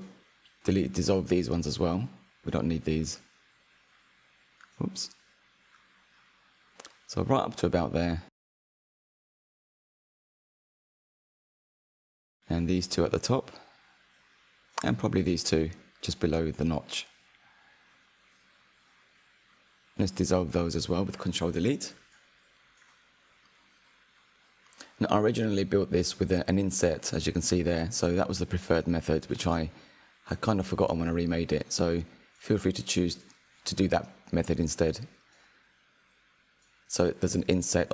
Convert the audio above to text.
dissolve these ones as well. We don't need these. Oops. So right up to about there. And these two at the top. And probably these two just below the notch. Let's dissolve those as well with Control-Delete. Now, I originally built this with an inset, as you can see there, so that was the preferred method, which I had kind of forgotten when I remade it, so feel free to choose to do that method instead. So there's an inset